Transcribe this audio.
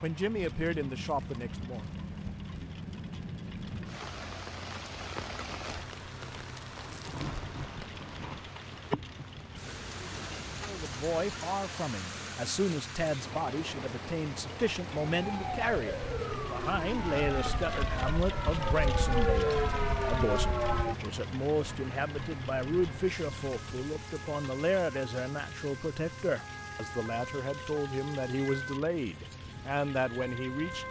when Jimmy appeared in the shop the next morning. The boy far from him, as soon as Tad's body should have attained sufficient momentum to carry it. Behind lay the scattered hamlet of Branksondale, a bosom, which was at most inhabited by rude fisher folk who looked upon the laird as their natural protector, as the latter had told him that he was delayed, and that when he reached